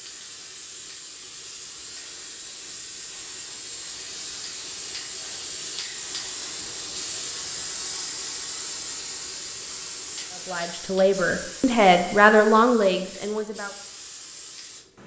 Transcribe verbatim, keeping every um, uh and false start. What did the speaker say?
Obliged to labor. Head, rather long legs, and was about